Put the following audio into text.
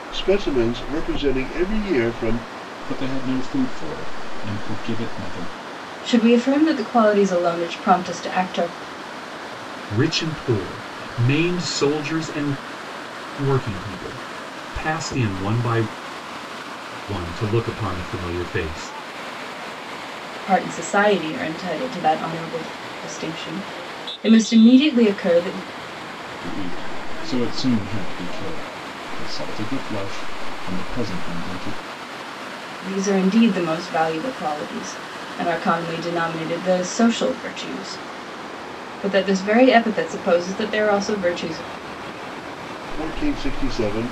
specimens representing every year from... But they had no food for it, and could give it nothing. Should we affirm that the qualities alone which prompt us to act are... Rich and poor, maimed soldiers and working people, passed in one by one to look upon the familiar face. Part in society are entitled to that honorable distinction. It must immediately occur that... So it soon had to be killed. They salted the flesh, and the peasant invented. These are indeed the most valuable qualities, and are commonly denominated the social virtues. But that this very epithet supposes that there are also virtues. 1467,